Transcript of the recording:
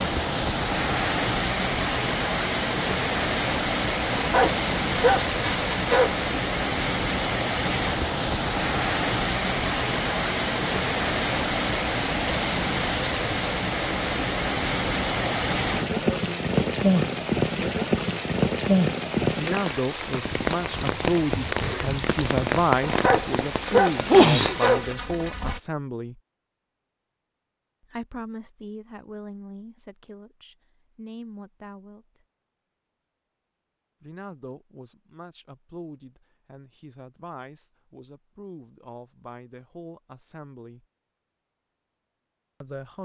The adult was much applauded, and his advice was approved of by the whole assembly. "I promise thee that willingly," said Kilhuch. "Name what thou wilt." Rinaldo was much applauded, and his advice was approved of by the whole assembly.